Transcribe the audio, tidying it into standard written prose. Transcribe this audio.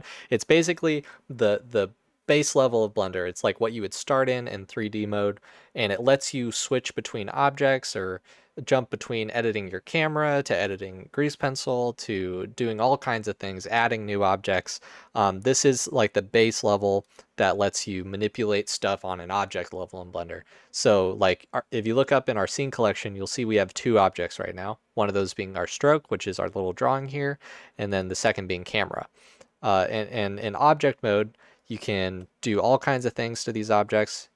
It's basically the base level of Blender. It's like what you would start in 3D mode, and it lets you switch between objects or jump between editing your camera to editing grease pencil to doing all kinds of things, adding new objects. This is like the base level that lets you manipulate stuff on an object level in Blender. So like if you look up in our scene collection, you'll see we have 2 objects right now. One of those being our stroke, which is our little drawing here, and then the second being camera. And in object mode, you can do all kinds of things to these objects.